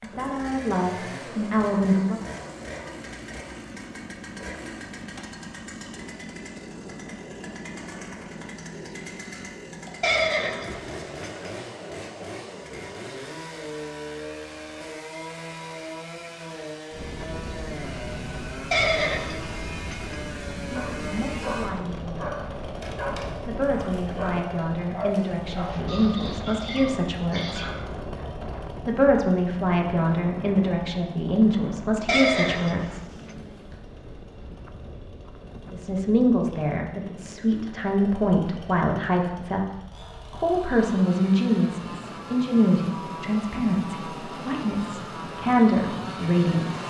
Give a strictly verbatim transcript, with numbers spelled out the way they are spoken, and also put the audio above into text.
Đó là ao mình không có. The bird waved flagged yonder in the direction of the angels must hear such words. The birds when they fly up yonder in the direction of the angels must hear such words. Business mingles there with its sweet tiny point while it hides itself. The whole person was ingenuousness, ingenuity, transparency, lightness, candor, radiance.